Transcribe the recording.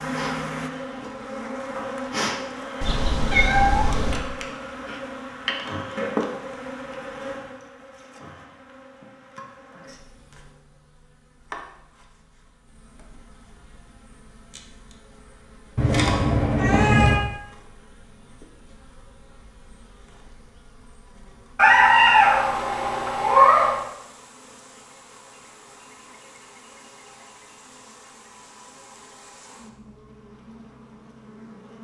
(no speech)